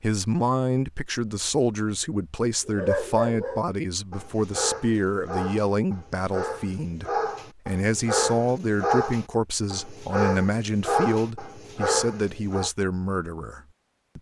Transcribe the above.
His mind pictured the soldiers who would place their defiant bodies before the spear of the yelling battle fiend. And as he saw their dripping corpses on an imagined field, he said that he was their murderer.